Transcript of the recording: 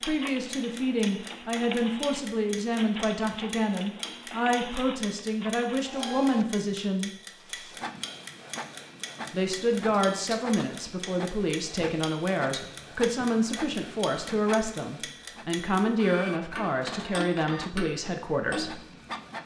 Previous to the feeding, I had been forcibly examined by Dr. Gannon, I protesting that I wished a woman physician. They stood guard several minutes before the police, taken unawares, could summon sufficient force to arrest them and commandeer enough cars to carry them to police headquarters.